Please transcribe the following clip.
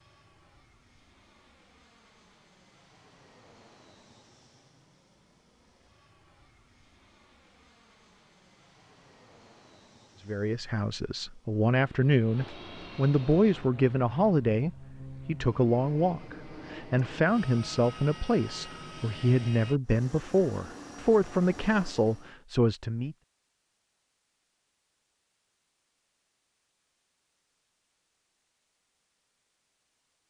Various houses. One afternoon, when the boys were given a holiday, he took a long walk and found himself in a place where he had never been before. Forth from the castle so as to meet